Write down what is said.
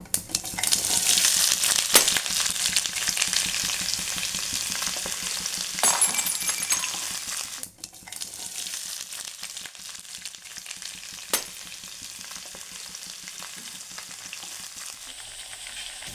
(no speech)